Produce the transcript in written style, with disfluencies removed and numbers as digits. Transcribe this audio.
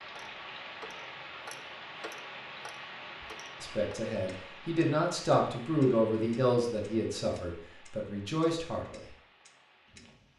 Specks ahead, he did not stop to brood over the ills that he had suffered, but rejoiced heartily.